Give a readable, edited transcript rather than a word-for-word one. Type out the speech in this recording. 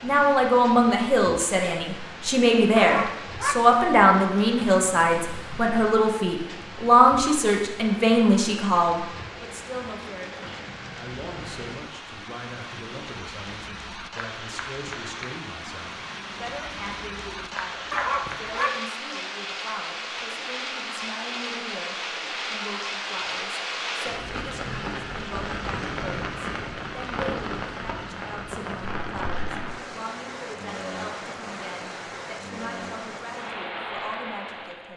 Now will I go among the hills, said Annie. She may be there. So up and down the green hillsides went her little feet. Long she searched, and vainly she called, but still no fairy came. I long so much to ride after the leopardess I mentioned that I can scarce restrain myself. Better than happy with the flower, fairer than sweeter with the flower, for spring to the smiling little year, and woke the flowers, set free the streams, and welcome back the birds. Then daily the happy child sit among the flowers, longing for the gentle elf to come again, that she might tell her gratitude for all the magic gift